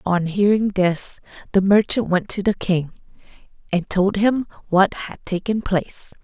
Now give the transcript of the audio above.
On hearing this, the merchant went to the king and told him what had taken place.